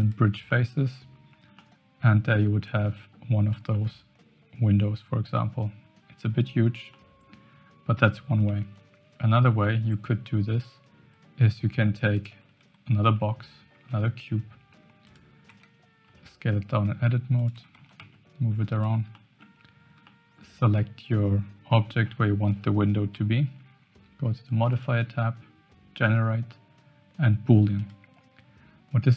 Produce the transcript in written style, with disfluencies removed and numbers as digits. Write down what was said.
and bridge faces. And there you would have one of those windows, for example. It's a bit huge, but that's one way. Another way you could do this is you can take another box, another cube, scale it down in edit mode, move it around, select your object where you want the window to be, go to the modifier tab, generate, and Boolean. What this